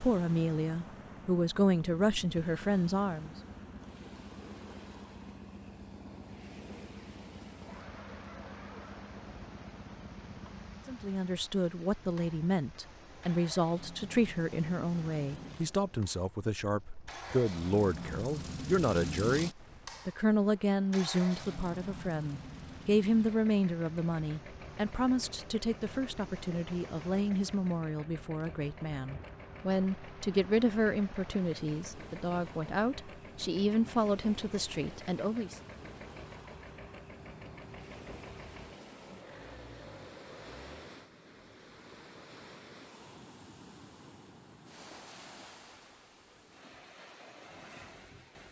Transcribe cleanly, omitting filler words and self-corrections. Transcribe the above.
Poor Amelia, who was going to rush into her friend's arms. Simply understood what the lady meant, and resolved to treat her in her own way. He stopped himself with a sharp, "Good Lord, Carol, you're not a jury." The colonel again resumed the part of a friend, gave him the remainder of the money, and promised to take the first opportunity of laying his memorial before a great man. When, to get rid of her importunities, the dog went out, she even followed him to the street, and only